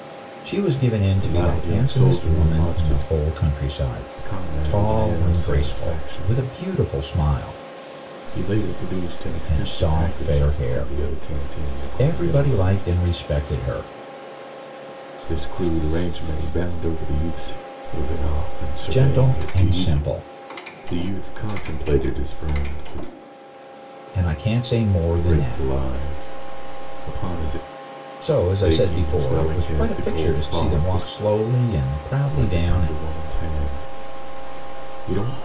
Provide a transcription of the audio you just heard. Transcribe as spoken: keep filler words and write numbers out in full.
She was given in to be the handsomest woman in the whole countryside, tall and graceful, with a beautiful smile, and soft fair hair. Everybody liked and respected her. This crude arrangement he bound over the youth's moving off and surveying. Gentle and simple. The youth contemplated his friend. And I can't say more than that. Upon his so, as I said before, it was quite a picture to see them walk slowly and proudly down. You don't